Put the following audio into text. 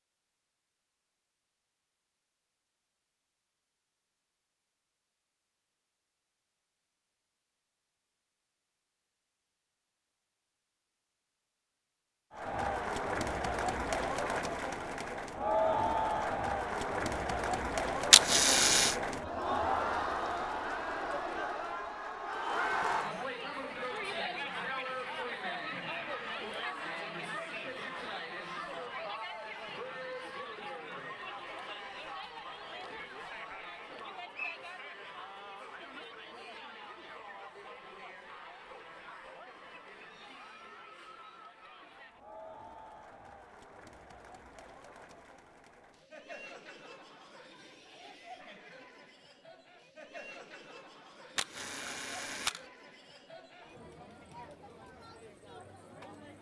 (no speech)